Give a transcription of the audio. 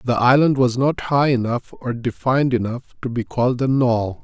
The island was not high enough or defined enough to be called a knoll.